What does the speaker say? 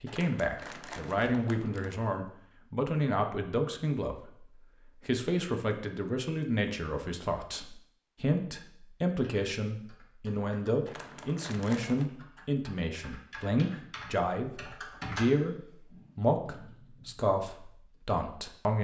He came back, the riding whip under his arm, buttoning up a dogskin glove. His face reflected the resolute nature of his thoughts. Hint, implication, innuendo, insinuation, intimation, fling, jive, jeer, mock, scoff, taunt.